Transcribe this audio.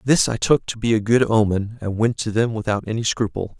This I took to be a good omen, and went to them without any scruple.